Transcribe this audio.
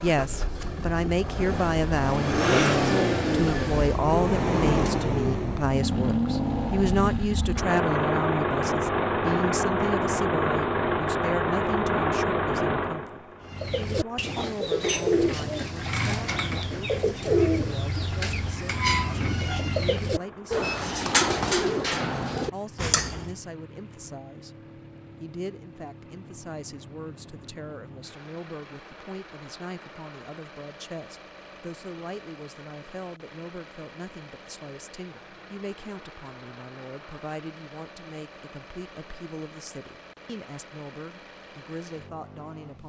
"Yes. But I make hereby a vow in your presence to employ all that remains to me in pious works." He was not used to traveling in omnibuses, being something of a Sybarite who spared nothing to ensure his own comfort. He was watching Milburgh all the time, and when the stout man opened the door of the well he pressed the silk handkerchief which he knew might be something secret to him. Also, and this I would emphasize he did, in fact, emphasize his words to the terror of Mr. Milburgh with the point of his knife upon the other's broad chest, though so lightly was the knife held that Milburgh felt nothing but the slightest tingle. "You may count upon me, my lord, provided you want to make a complete upheaval of the city." "What do you mean?" asked Milburgh, a grisly thought dawning upon